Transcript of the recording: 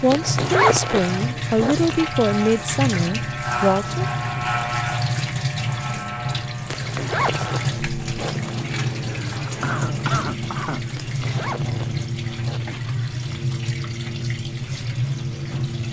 Once in the spring, a little before midsummer, Walter